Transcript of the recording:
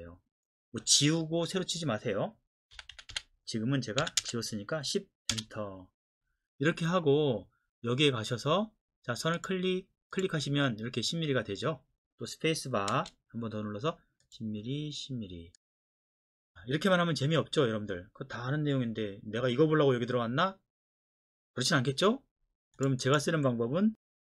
뭐 지우고 새로 치지 마세요. 지금은 제가 지웠으니까 10 엔터 이렇게 하고 여기에 가셔서 자 선을 클릭하시면 이렇게 10mm가 되죠. 또 스페이스바 한 번 더 눌러서 10mm 10mm 이렇게만 하면 재미없죠 여러분들. 그거 다 아는 내용인데 내가 이거 보려고 여기 들어왔나? 그렇진 않겠죠? 그럼 제가 쓰는 방법은